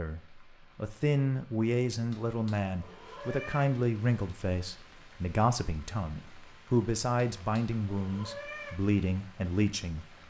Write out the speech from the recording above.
a thin, weazened little man with a kindly, wrinkled face and a gossiping tongue, who, besides binding wounds, bleeding, and leeching,